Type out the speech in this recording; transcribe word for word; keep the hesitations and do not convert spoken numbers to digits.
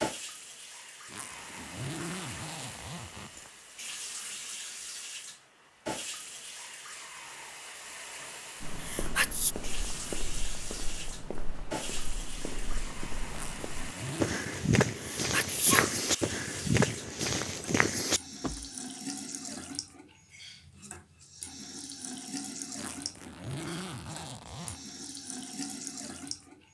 (no speech)